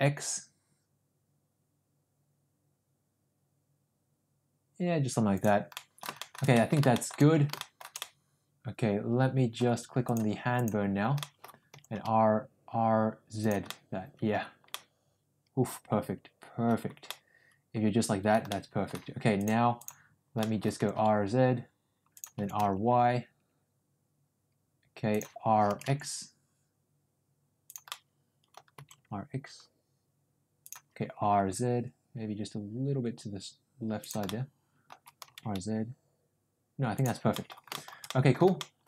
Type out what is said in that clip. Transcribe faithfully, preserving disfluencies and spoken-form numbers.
X. Yeah, just something like that. Okay, I think that's good. Okay, let me just click on the hand burn now. And R, R, Z, that, yeah. Oof, perfect, perfect. If you're just like that, that's perfect. Okay, now let me just go R Z, then R Y. Okay, R X. R X. Okay, R Z. Maybe just a little bit to the left side there. R Z. No, I think that's perfect. Okay, cool.